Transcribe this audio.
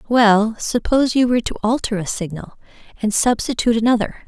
Well, suppose you were to alter a signal and substitute another.